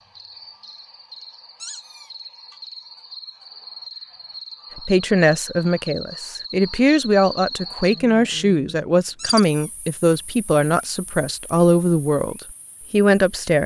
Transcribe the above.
Patroness of Michaelis. It appears we all ought to quake in our shoes at what's coming if those people are not suppressed all over the world. He went upstairs.